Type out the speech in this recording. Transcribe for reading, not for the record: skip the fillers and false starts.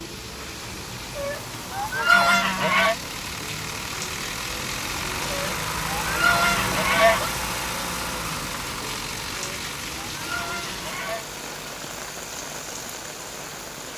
(no speech)